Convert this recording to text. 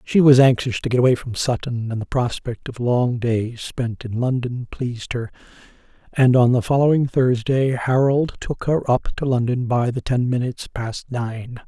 She was anxious to get away from Sutton, and the prospect of long days spent in London pleased her. And on the following Thursday Harold took her up to London by the 10 minutes past 9.